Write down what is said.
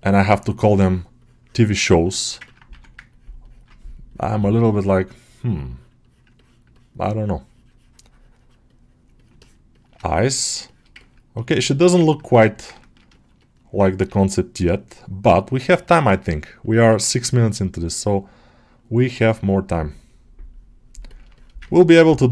and I have to call them TV shows, I'm a little bit like, I don't know. Ice. Okay, she doesn't look quite like the concept yet, but we have time, I think. We are 6 minutes into this, so we have more time. We'll be able to